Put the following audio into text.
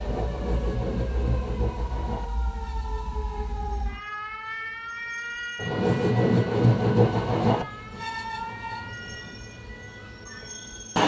(no speech)